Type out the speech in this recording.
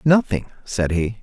"Nothing," said he.